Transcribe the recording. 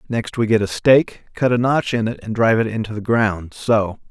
Next we get a stake, cut a notch in it, and drive it into the ground, so.